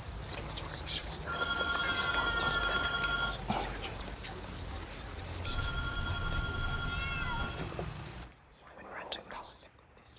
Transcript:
(no speech)